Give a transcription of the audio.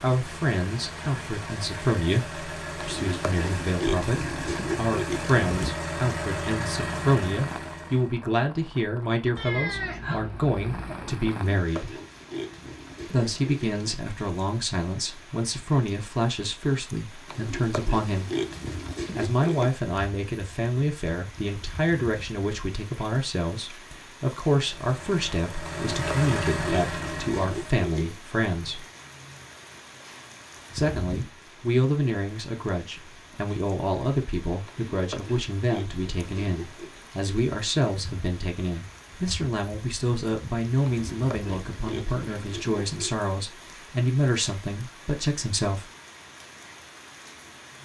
Our friends, Alfred and Sophronia, pursues Mary the Veiled Prophet. Our friends, Alfred and Sophronia, you will be glad to hear, my dear fellows, are going to be married. Thus he begins after a long silence, when Sophronia flashes fiercely and turns upon him. As my wife and I make it a family affair, the entire direction of which we take upon ourselves, of course our first step is to communicate that to our family friends. Secondly, we owe the Veneerings a grudge, and we owe all other people the grudge of wishing them to be taken in, as we ourselves have been taken in. Mr. Lamel bestows a by no means loving look upon the partner of his joys and sorrows, and he mutters something, but checks himself.